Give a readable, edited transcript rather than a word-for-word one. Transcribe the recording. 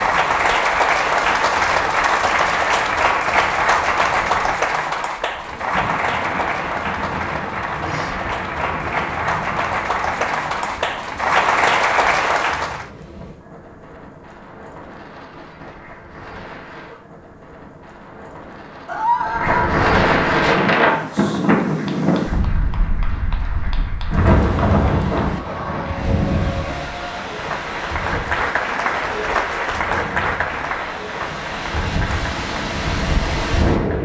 (no speech)